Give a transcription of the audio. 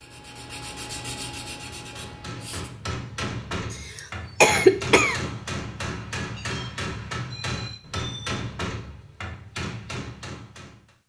(no speech)